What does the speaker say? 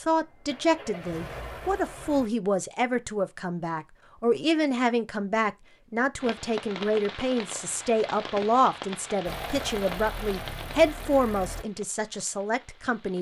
thought dejectedly what a fool he was ever to have come back, or even having come back, not to have taken greater pains to stay up aloft instead of pitching abruptly head foremost into such a select company